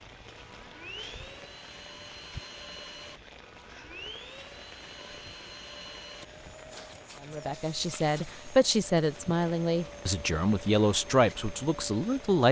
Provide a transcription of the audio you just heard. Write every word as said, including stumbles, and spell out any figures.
Rebecca, she said, but she said it smilingly. There's a germ with yellow stripes, which looks a little like